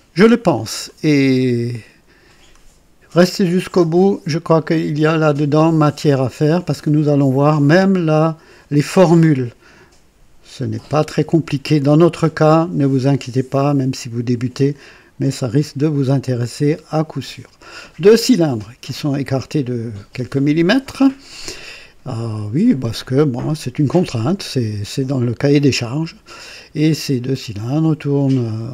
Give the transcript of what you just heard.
Je le pense, et restez jusqu'au bout, je crois qu'il y a là-dedans matière à faire, parce que nous allons voir même là les formules. Ce n'est pas très compliqué dans notre cas, ne vous inquiétez pas, même si vous débutez, mais ça risque de vous intéresser à coup sûr. 2 cylindres qui sont écartés de quelques millimètres. Ah oui, parce que bon, c'est une contrainte, c'est dans le cahier des charges. Et ces 2 cylindres tournent